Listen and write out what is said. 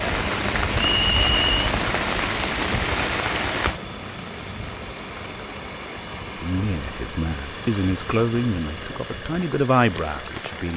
Near his man is in his clothing, and they took off a tiny bit of eyebrow which had been